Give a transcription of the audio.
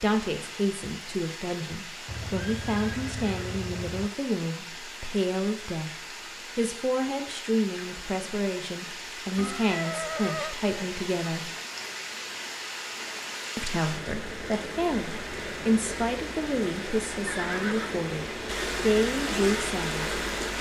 Dantes hastened to his dungeon, where he found him standing in the middle of the room, pale as death, his forehead streaming with perspiration, and his hands clenched tightly together. However, that Harry, in spite of the relief his society afforded, daily grew sadder.